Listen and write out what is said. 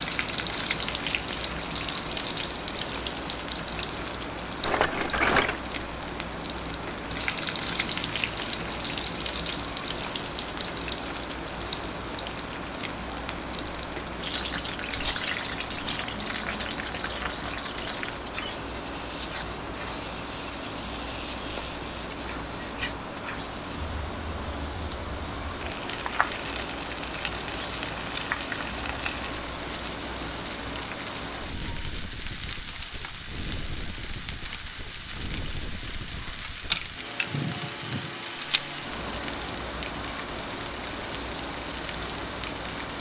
(no speech)